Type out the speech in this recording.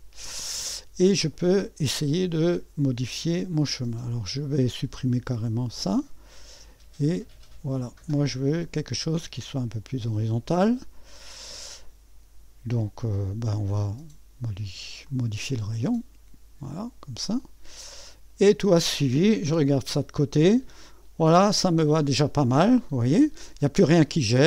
Et je peux essayer de modifier mon chemin. Alors je vais supprimer carrément ça. Et voilà, moi je veux quelque chose qui soit un peu plus horizontal. Donc on va modifier le rayon. Voilà, comme ça. Et tout a suivi, je regarde ça de côté. Voilà, ça me va déjà pas mal, vous voyez. Il n'y a plus rien qui gêne.